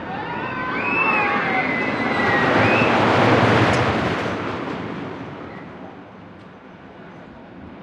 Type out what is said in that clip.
(no speech)